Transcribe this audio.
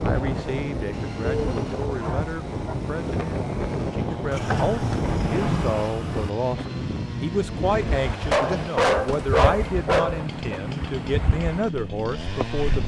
I received a congratulatory letter from our president. She expressed hope in his soul for the lawsuit. He was quite anxious to know whether I did not intend to get me another horse before the